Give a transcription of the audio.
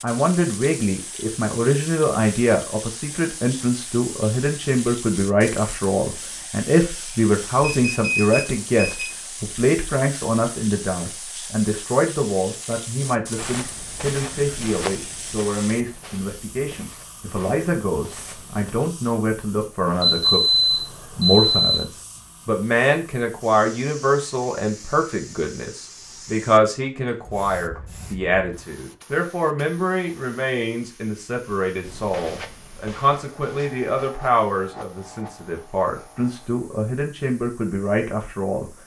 I wondered vaguely if my original idea of a secret entrance to a hidden chamber could be right after all, and if we were housing some erratic guest who played pranks on us in the dark and destroyed the wall that he might listen hidden safely away to our amazed investigation. If Eliza goes, I don't know where to look for another cook. More silence. But man can acquire universal and perfect goodness, because he can acquire beatitude. Therefore, memory remains in the separated soul, and consequently the other powers of the sensitive heart. To a hidden chamber could be right after all,